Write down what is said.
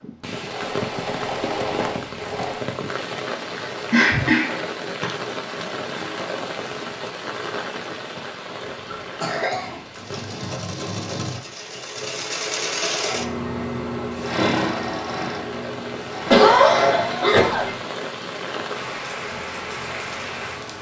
(no speech)